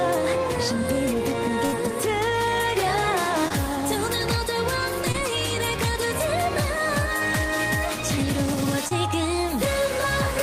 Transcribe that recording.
(no speech)